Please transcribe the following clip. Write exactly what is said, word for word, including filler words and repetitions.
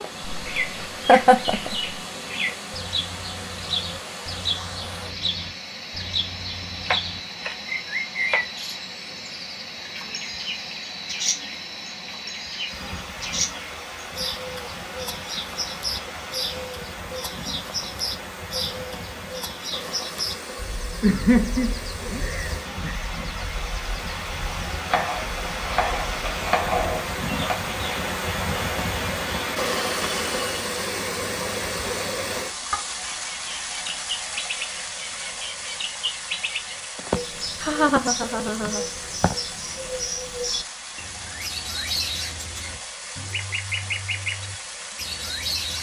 (no speech)